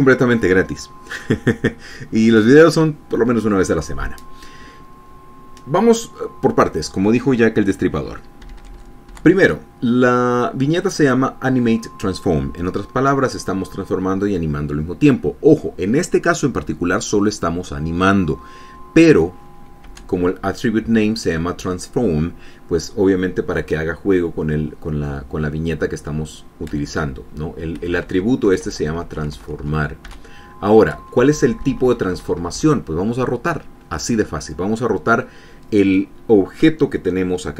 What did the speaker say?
completamente gratis. Y los videos son por lo menos una vez a la semana. Vamos por partes, como dijo Jack el Destripador. Primero, la viñeta se llama Animate Transform. En otras palabras, estamos transformando y animando al mismo tiempo. Ojo, en este caso en particular solo estamos animando. Pero, como el attribute name se llama Transform, pues obviamente para que haga juego con la viñeta que estamos utilizando, ¿no? El atributo este se llama transformar. Ahora, ¿cuál es el tipo de transformación? Pues vamos a rotar, así de fácil. Vamos a rotar el objeto que tenemos acá.